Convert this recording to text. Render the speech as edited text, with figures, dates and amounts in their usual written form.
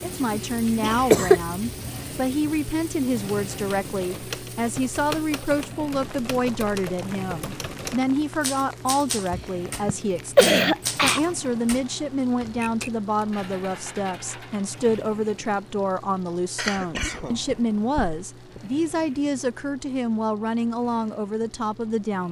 It's my turn now, Ram. But he repented his words directly, as he saw the reproachful look the boy darted at him. Then he forgot all directly, as he exclaimed. For answer, the midshipman went down to the bottom of the rough steps and stood over the trapdoor on the loose stones. The midshipman was. These ideas occurred to him while running along over the top of the down.